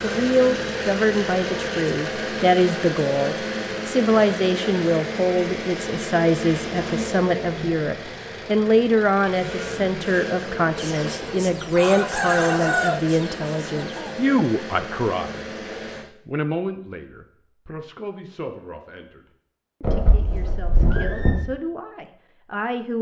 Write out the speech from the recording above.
real, governed by the true. That is the goal. Civilization will hold its assizes at the summit of Europe, and later on at the center of continents, in a grand parliament of the intelligent. You, I cried. When a moment later, Praskovy Sovorov entered. To get yourselves killed, so do I. I who